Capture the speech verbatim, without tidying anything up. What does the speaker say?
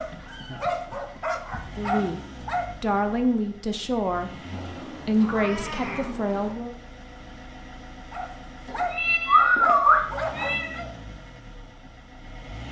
The Darling leaped ashore, and Grace kept the frail